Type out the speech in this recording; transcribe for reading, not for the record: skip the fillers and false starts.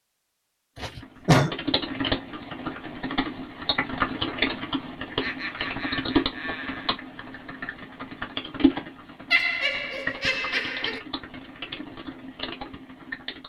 (no speech)